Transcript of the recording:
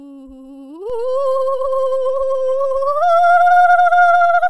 (no speech)